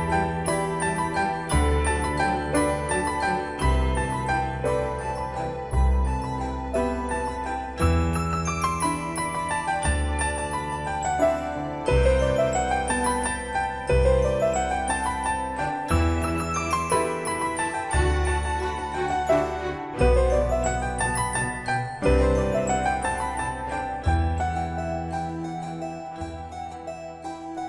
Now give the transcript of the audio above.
(no speech)